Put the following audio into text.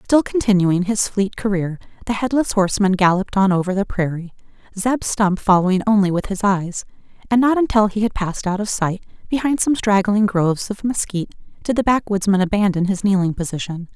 Still continuing his fleet career, the Headless Horseman galloped on over the prairie, Zeb Stump following only with his eyes, and not until he had passed out of sight behind some straggling groves of mesquite did the backwoodsman abandon his kneeling position.